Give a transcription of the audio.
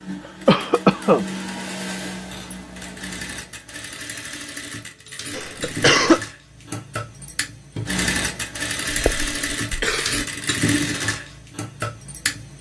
(no speech)